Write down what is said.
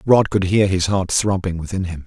Rod could hear his heart throbbing within him.